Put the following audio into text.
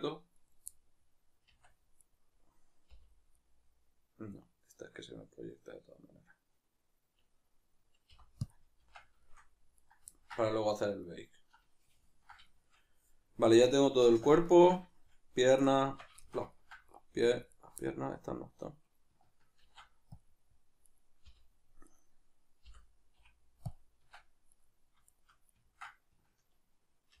No, está que se me proyecta de todas maneras. Para luego hacer el bake. Vale, ya tengo todo el cuerpo. Piernas. Los pies. Las piernas, estas no están.